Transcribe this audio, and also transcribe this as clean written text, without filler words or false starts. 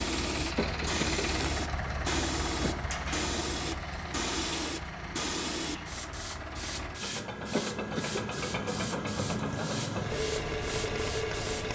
(no speech)